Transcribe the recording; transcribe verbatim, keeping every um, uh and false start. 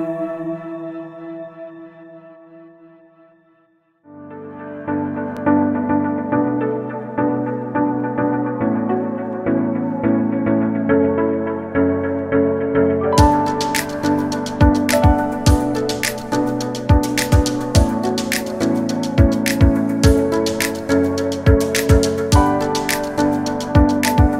(no speech)